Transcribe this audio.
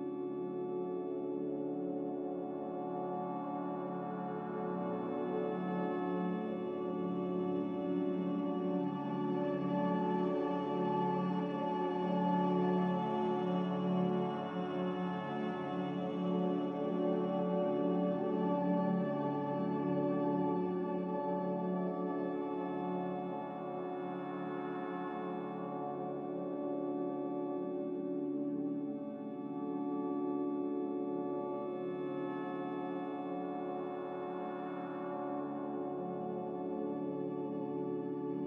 (no speech)